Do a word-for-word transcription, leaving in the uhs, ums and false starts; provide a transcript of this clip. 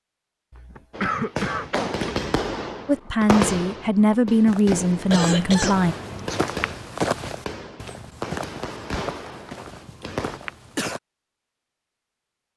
With Pansy had never been a reason for non-compliance.